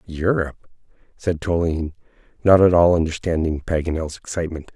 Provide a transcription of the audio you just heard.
"Europe?" said Toline, not at all understanding Paganel's excitement.